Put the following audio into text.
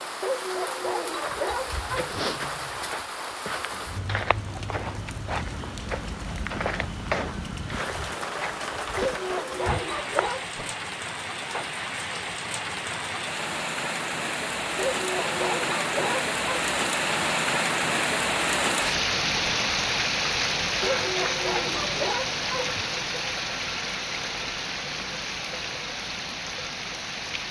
(no speech)